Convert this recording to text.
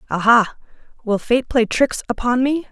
Aha! Will fate play tricks upon me?